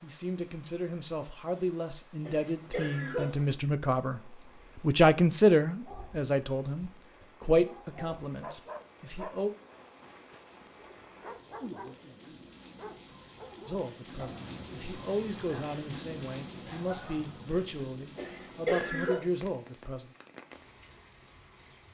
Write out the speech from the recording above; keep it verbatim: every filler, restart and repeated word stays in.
He seemed to consider himself hardly less indebted to me than to Mister Micawber, which I consider, as I told him, quite a compliment. If he owed... So, at present, if he always goes on in the same way, he must be, virtually, about two hundred years old at present.